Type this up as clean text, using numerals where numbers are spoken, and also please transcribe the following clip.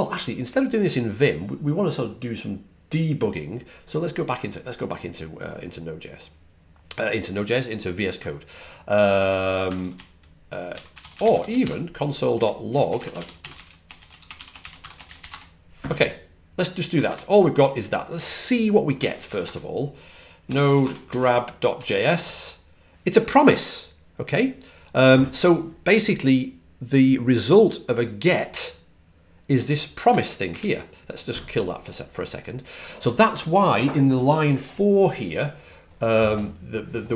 Oh, actually, instead of doing this in Vim, we want to sort of do some debugging. So let's go back into Node.js, into VS Code, or even console.log. Okay, let's just do that. All we've got is that. Let's see what we get first of all. Node grab.js. It's a promise. Okay, so basically the result of a get is this promise thing here. Let's just kill that for a second. So that's why in the line 4 here, the